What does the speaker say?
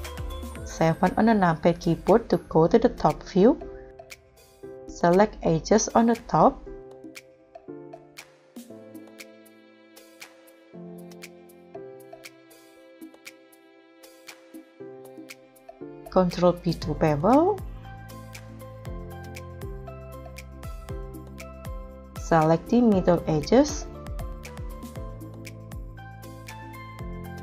7 on the numpad keyboard to go to the top view. Select edges on the top. Ctrl P to bevel. Select the middle edges.